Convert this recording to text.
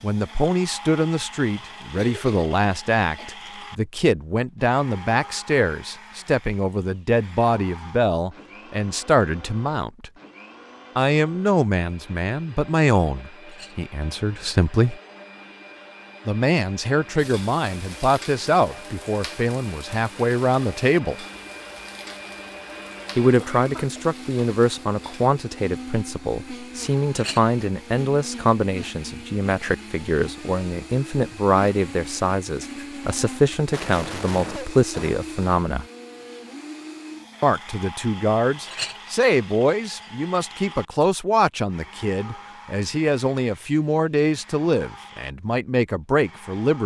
When the pony stood on the street, ready for the last act, the kid went down the back stairs, stepping over the dead body of Belle, and started to mount. "I am no man's man, but my own," he answered simply. The man's hair-trigger mind had thought this out before Phelan was halfway around the table. He would have tried to construct the universe on a quantitative principle, seeming to find in endless combinations of geometric figures or in the infinite variety of their sizes a sufficient account of the multiplicity of phenomena. Mark to the two guards, "Say, boys, you must keep a close watch on the kid, as he has only a few more days to live and might make a break for liberty."